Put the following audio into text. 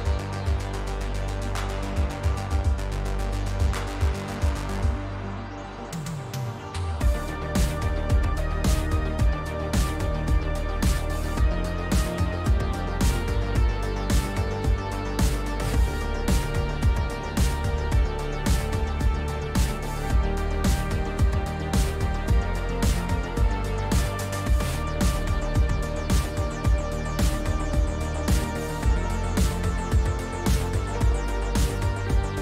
(no speech)